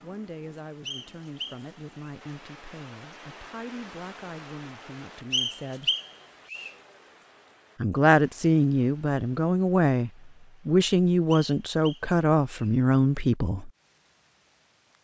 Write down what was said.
One day as I was returning from it with my empty pail, a tidy black-eyed woman came up to me and said, "I'm glad at seeing you, but I'm going away, wishing you wasn't so cut off from your own people."